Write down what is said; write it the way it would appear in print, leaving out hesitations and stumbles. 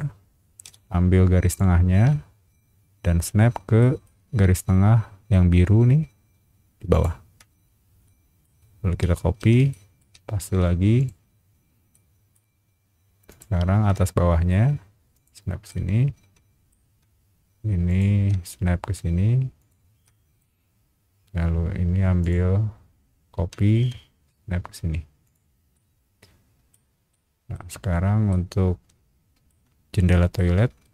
ambil garis tengahnya, dan snap ke garis tengah yang biru nih di bawah. Lalu kita copy, paste lagi. Sekarang atas bawahnya, snap sini, ini snap ke sini, lalu ini ambil copy, snap ke sini. Nah, sekarang untuk jendela toilet